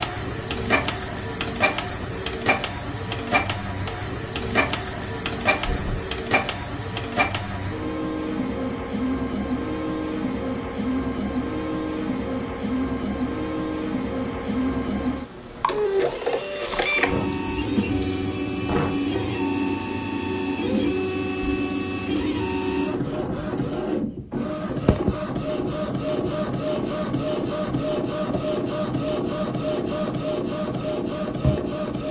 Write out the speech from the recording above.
(no speech)